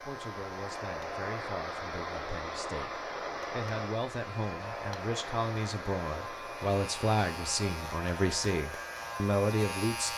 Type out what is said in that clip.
Portugal was then very far from being a petty state. It had wealth at home and rich colonies abroad, while its flag was seen on every sea. The melody of lutes